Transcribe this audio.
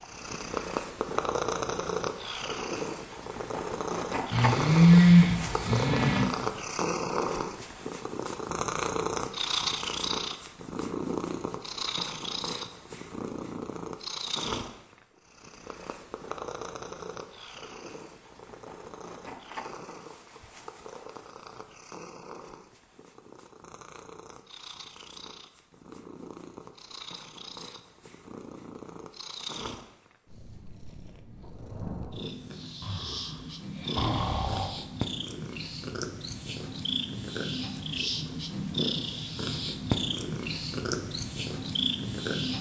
(no speech)